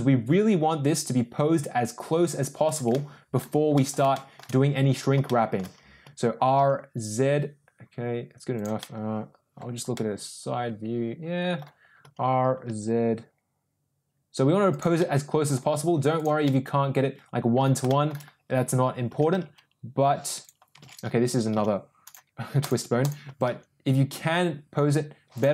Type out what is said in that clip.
We really want this to be posed as close as possible before we start doing any shrink wrapping. So RZ, okay, that's good enough. I'll just look at a side view, yeah, RZ. So we want to pose it as close as possible. Don't worry if you can't get it like 1-to-1, that's not important, but, okay, this is another twist bone, but if you can pose it better,